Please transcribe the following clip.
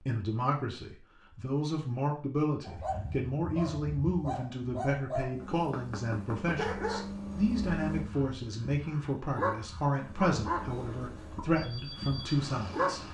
In a democracy, those of marked ability can more easily move into the better-paid callings and professions. These dynamic forces making for progress aren't present, however, threatened from two sides.